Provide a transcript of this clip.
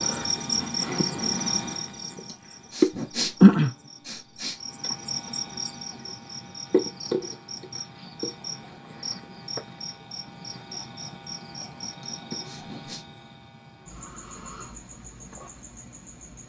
(no speech)